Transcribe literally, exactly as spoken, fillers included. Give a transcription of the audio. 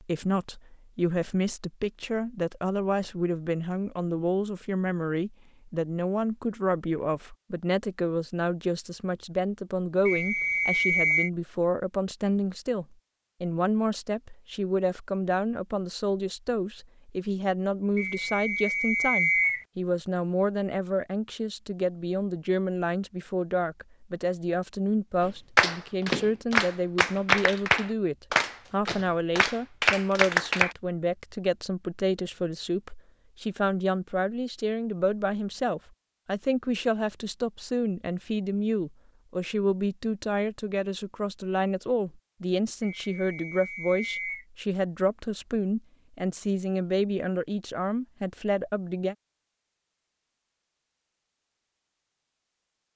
If not, you have missed a picture that otherwise would have been hung on the walls of your memory that no one could rob you of. But Netteke was now just as much bent upon going as she had been before upon standing still. In one more step she would have come down upon the soldier's toes if he had not moved aside just in time. He was now more than ever anxious to get beyond the German lines before dark, but as the afternoon passed, it became certain that they would not be able to do it. Half an hour later, when Mother de Smet went back to get some potatoes for the soup, she found Jan proudly steering the boat by himself. "I think we shall have to stop soon and feed the mule, or she will be too tired to get us across the line at all." The instant she heard the gruff voice, she had dropped her spoon, and seizing a baby under each arm, had fled up the gang.